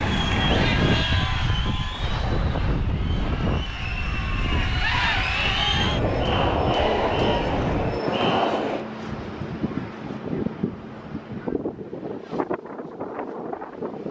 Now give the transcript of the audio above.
(no speech)